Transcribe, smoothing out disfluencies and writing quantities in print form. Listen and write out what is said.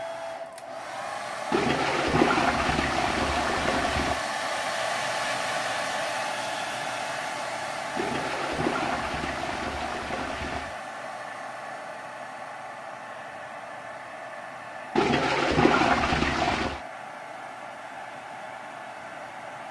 (no speech)